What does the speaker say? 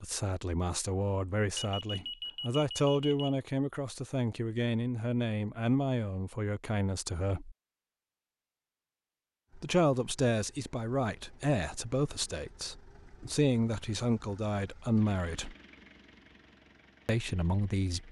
But sadly, Master Ward, very sadly, as I told you when I came across to thank you again in her name and my own for your kindness to her. The child upstairs is by right heir to both estates, seeing that his uncle died unmarried. Among these